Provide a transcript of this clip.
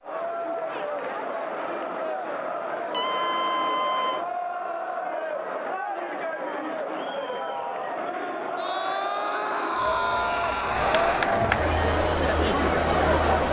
(no speech)